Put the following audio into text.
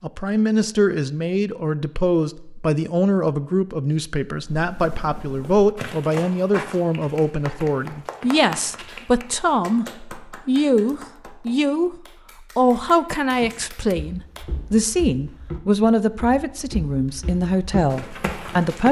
A prime minister is made or deposed by the owner of a group of newspapers, not by popular vote or by any other form of open authority. Yes, but Tom, oh, how can I explain? The scene was one of the private sitting rooms in the hotel, and the